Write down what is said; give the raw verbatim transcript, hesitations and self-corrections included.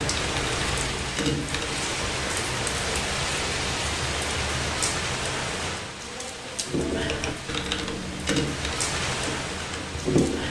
(no speech)